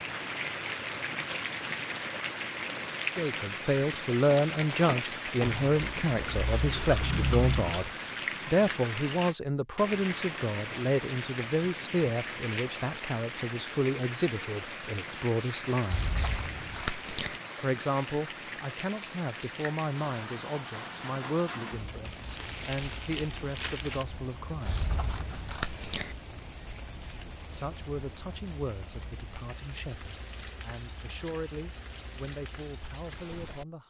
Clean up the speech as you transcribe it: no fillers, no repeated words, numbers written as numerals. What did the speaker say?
Jacob failed to learn and judge the inherent character of his flesh before God. Therefore he was, in the providence of God, led into the very sphere in which that character was fully exhibited in its broadest lines. For example, I cannot have before my mind as objects my worldly interests and the interest of the gospel of Christ. Such were the touching words of the departing shepherd, and assuredly, when they fall powerfully upon the